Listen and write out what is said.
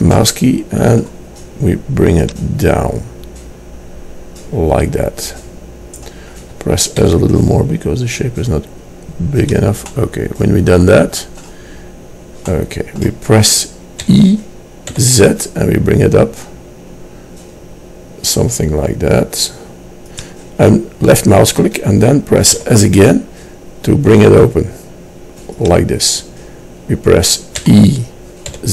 mouse key and we bring it down like that. Press S a little more because the shape is not big enough. Okay, when we done that, okay, we press E, Z, and we bring it up, something like that, and left mouse click and then press S again to bring it open like this. We press E,